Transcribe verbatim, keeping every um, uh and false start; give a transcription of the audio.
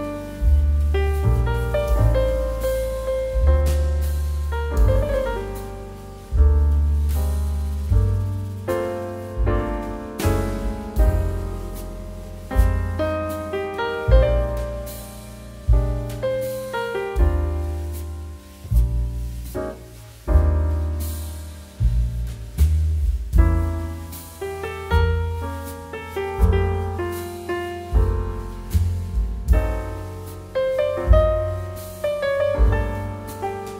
(no speech)